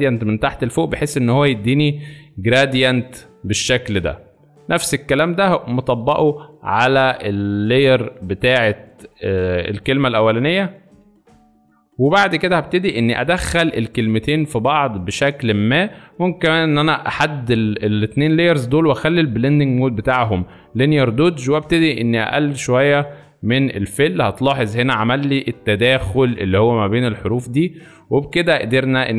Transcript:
من تحت لفوق بحيث ان هو يديني جراديانت بالشكل ده. نفس الكلام ده مطبقه على اللاير بتاعه الكلمه الاولانيه، وبعد كده هبتدي اني ادخل الكلمتين في بعض بشكل ما. ممكن كمان ان انا احدد الاثنين لايرز دول واخلي البلندنج مود بتاعهم لينير دوج، وابتدي اني اقلل شويه من الفل. هتلاحظ هنا عمل لي التداخل اللي هو ما بين الحروف دي، وبكده قدرنا